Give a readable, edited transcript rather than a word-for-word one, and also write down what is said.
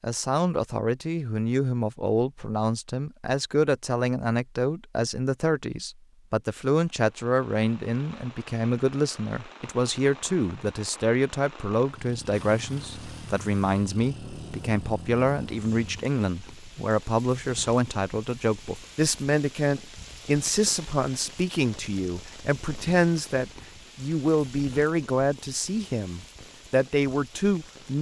A sound authority who knew him of old pronounced him as good at telling an anecdote as in the 30s. But the fluent chatterer reined in and became a good listener. It was here too that his stereotyped prologue to his digressions, "That reminds me," became popular and even reached England, where a publisher so entitled a joke book. This mendicant insists upon speaking to you and pretends that you will be very glad to see him, that they were two